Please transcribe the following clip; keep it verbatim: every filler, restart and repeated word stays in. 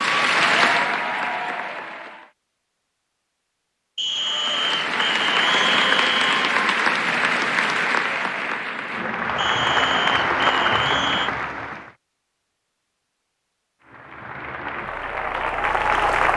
(no speech)